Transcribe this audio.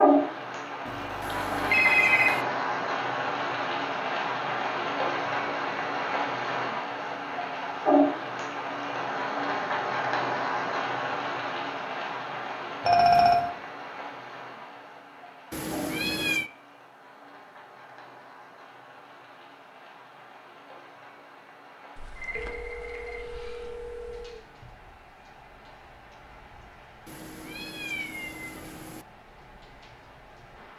(no speech)